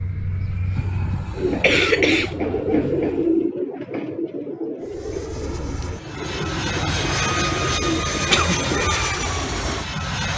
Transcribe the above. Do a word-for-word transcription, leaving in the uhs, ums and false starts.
(no speech)